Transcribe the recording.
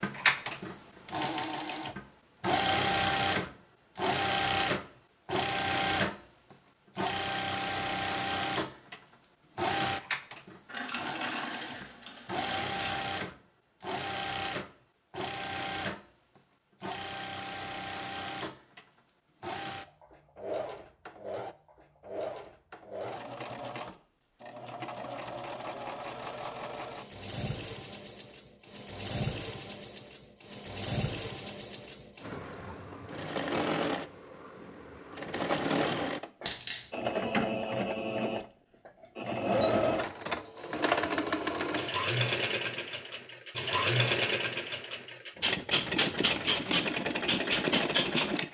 (no speech)